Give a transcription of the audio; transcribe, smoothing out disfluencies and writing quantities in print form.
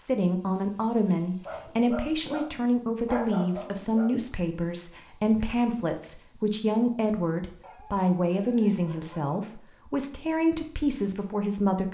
sitting on an ottoman and impatiently turning over the leaves of some newspapers and pamphlets which young Edward, by way of amusing himself, was tearing to pieces before his mother